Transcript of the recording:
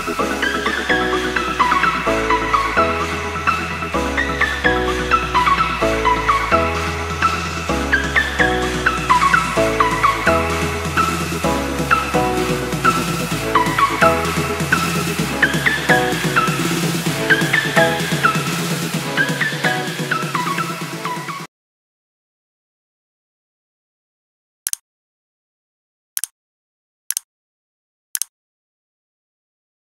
(no speech)